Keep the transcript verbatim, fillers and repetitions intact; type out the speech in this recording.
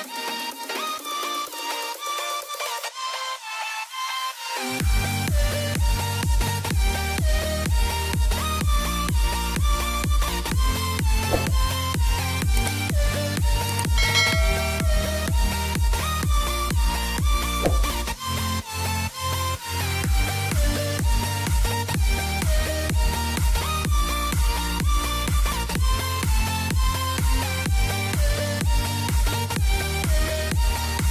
(no speech)